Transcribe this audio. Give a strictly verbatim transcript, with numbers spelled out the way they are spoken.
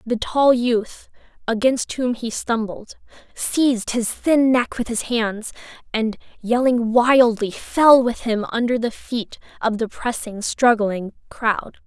The tall youth, against whom he stumbled, seized his thin neck with his hands, and, yelling wildly, fell with him under the feet of the pressing, struggling crowd.